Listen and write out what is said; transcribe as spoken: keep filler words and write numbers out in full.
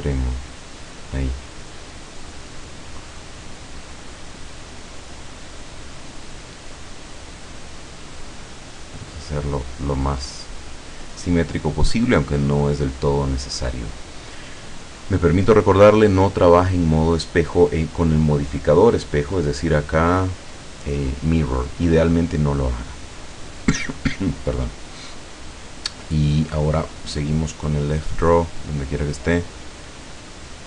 Premo. Aí. Hacerlo lo más simétrico posible, aunque no es del todo necesario. Me permito recordarle, no trabaje en modo espejo eh, con el modificador espejo, es decir, acá eh, mirror, idealmente no lo haga. Perdón. Y ahora seguimos con el left draw, donde quiera que esté.